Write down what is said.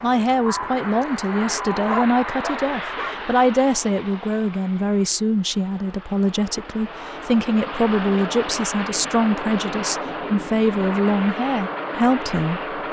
My hair was quite long till yesterday when I cut it off, but I dare say it will grow again very soon, she added apologetically, thinking it probable the gypsies had a strong prejudice in favour of long hair. Helped him.